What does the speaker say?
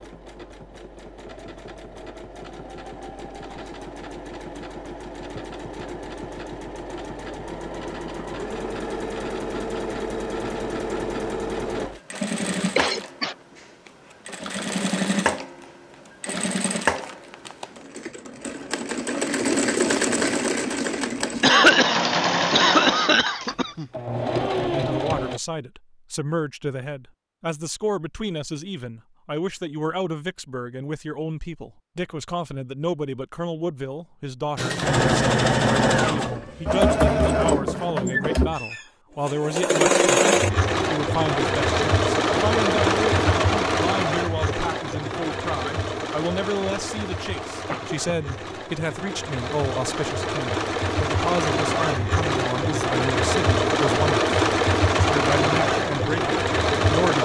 Beside it, submerged to the head. As the score between us is even, I wish that you were out of Vicksburg and with your own people. Dick was confident that nobody but Colonel Woodville, his daughter, and himself. He judged that in the hours following a great battle, while there was yet much to he would find his best chance. Lying here while the pack is in full cry, I will nevertheless see the chase. She said, "It hath reached me, O auspicious king, that the cause of this army coming on this New City was wonderful. And break it, nor did